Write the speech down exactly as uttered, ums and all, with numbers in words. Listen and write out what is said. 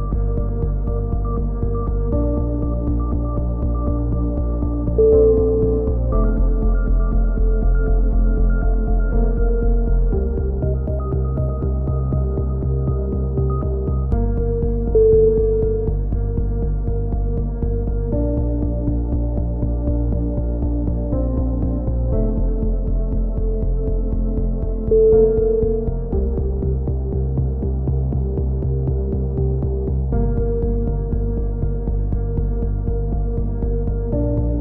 (no speech)